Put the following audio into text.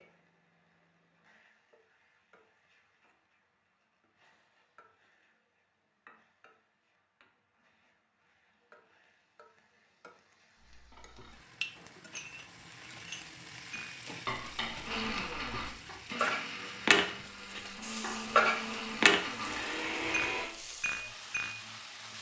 (no speech)